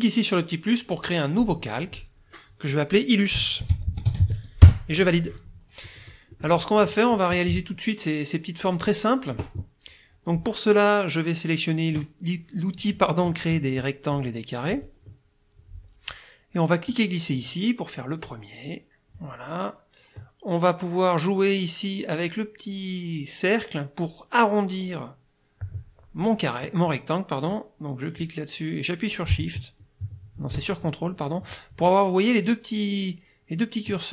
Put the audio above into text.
Ici sur le petit plus pour créer un nouveau calque que je vais appeler Ilus. Et je valide. Alors ce qu'on va faire, on va réaliser tout de suite ces petites formes très simples. Donc pour cela, je vais sélectionner l'outil créer des rectangles et des carrés. Et on va cliquer glisser ici pour faire le premier. Voilà. On va pouvoir jouer ici avec le petit cercle pour arrondir mon rectangle, pardon. Donc je clique là-dessus et j'appuie sur Shift. Non, c'est sur CTRL, pardon. Pour avoir, vous voyez, les deux petits curseurs.